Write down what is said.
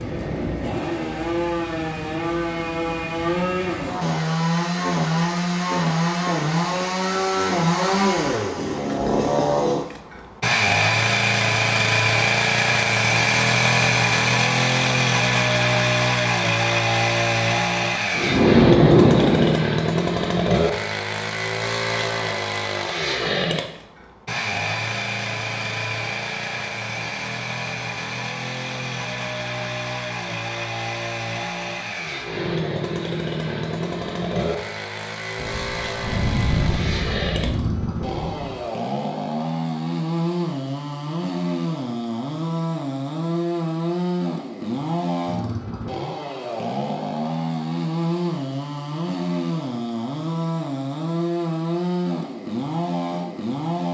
(no speech)